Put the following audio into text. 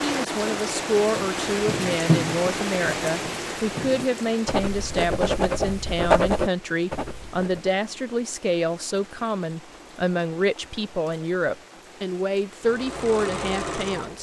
He was one of a score or two of men in North America who could have maintained establishments in town and country on the dastardly scale so common among rich people in Europe, and weighed 34.5 pounds.